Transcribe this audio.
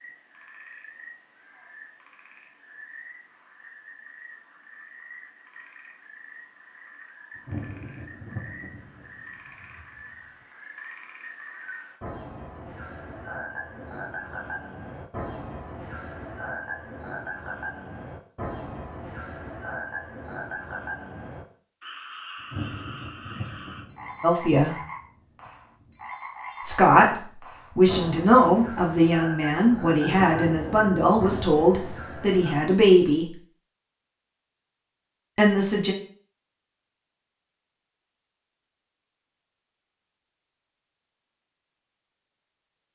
Philadelphia. Scott, wishing to know of the young man what he had in his bundle, was told that he had a baby, and the suggestion